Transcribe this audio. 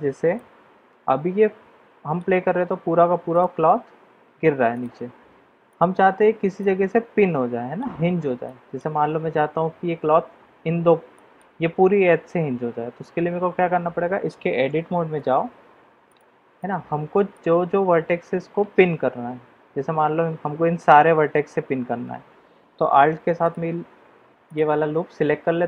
जैसे अभी ये हम प्ले कर रहे हैं तो पूरा का पूरा क्लॉथ गिर रहा है नीचे, हम चाहते हैं किसी जगह से पिन हो जाए, है ना, हिंज हो जाए। जैसे मान लो मैं चाहता हूँ कि ये क्लॉथ ये पूरी एज से हिंज हो जाए, तो उसके लिए मेरे को क्या करना पड़ेगा, इसके एडिट मोड में जाओ, है ना, हमको जो वर्टेक्सेस को पिन करना है, जैसे मान लो हमको इन सारे वर्टेक्स से पिन करना है, तो आल्ट के साथ मैं ये वाला लूप सिलेक्ट कर लेता